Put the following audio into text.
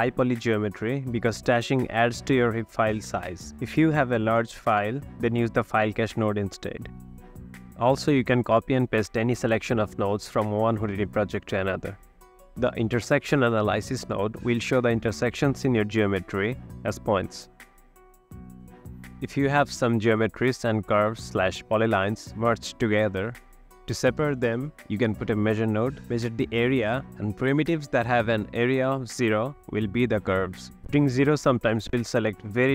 high poly geometry because stashing adds to your file size. If you have a large file, then use the file cache node instead. Also, you can copy and paste any selection of nodes from one Houdini project to another. The intersection analysis node will show the intersections in your geometry as points. If you have some geometries and curves/polylines merged together, to separate them, you can put a measure node, measure the area, and primitives that have an area of 0 will be the curves. Putting 0 sometimes will select very